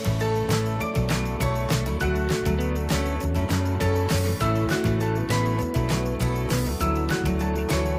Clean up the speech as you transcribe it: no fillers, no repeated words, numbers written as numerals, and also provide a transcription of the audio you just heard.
(no speech)